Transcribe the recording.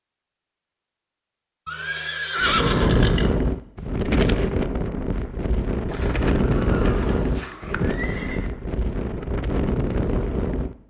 (no speech)